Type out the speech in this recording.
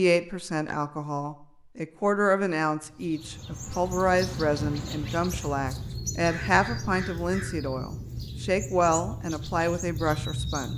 8% alcohol, 1/4 ounce each of pulverized resin and gum shellac. Add 1/2 pint of linseed oil. Shake well and apply with a brush or sponge.